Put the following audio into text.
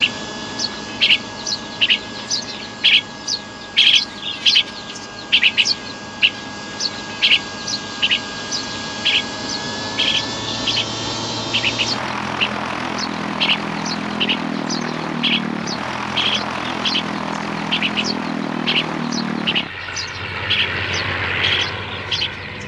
(no speech)